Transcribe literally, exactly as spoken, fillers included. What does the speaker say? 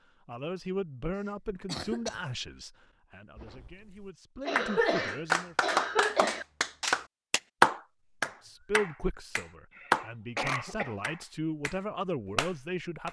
Others he would burn up and consume to ashes, and others again he would split into fritters in their spilled quicksilver, and become satellites to whatever other worlds they should happen